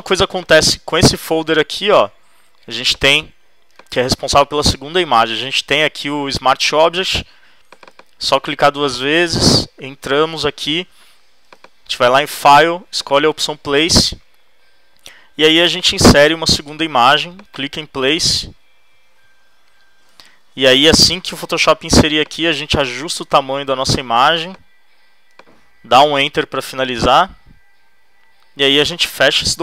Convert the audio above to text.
coisa acontece com esse folder aqui, ó. A gente tem, que é responsável pela segunda imagem, a gente tem aqui o Smart Object. Só clicar 2 vezes, entramos aqui, a gente vai lá em File, escolhe a opção Place. E aí a gente insere uma segunda imagem, clica em Place. E aí assim que o Photoshop inserir aqui, a gente ajusta o tamanho da nossa imagem. Dá um Enter para finalizar. E aí a gente fecha esse documento.